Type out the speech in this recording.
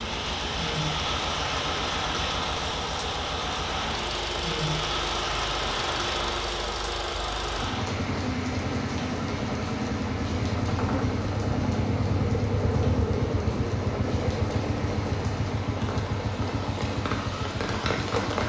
(no speech)